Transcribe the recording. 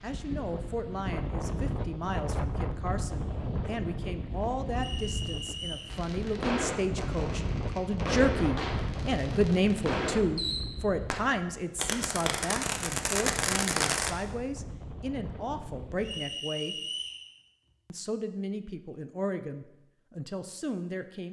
As you know, Fort Lyon is 50 miles from Kit Carson, and we came all that distance in a funny-looking stagecoach called a jerky, and a good name for it, too, for at times it seesawed back and forth and then sideways in an awful breakneck way. And so did many people in Oregon, until soon there came